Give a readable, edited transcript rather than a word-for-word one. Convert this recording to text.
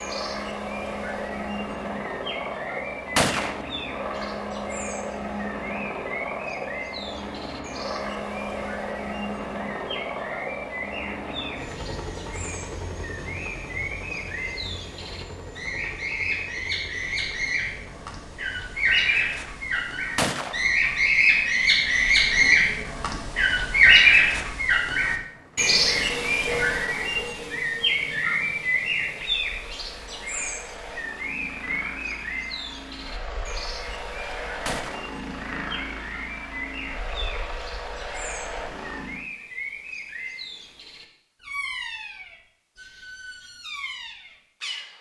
(no speech)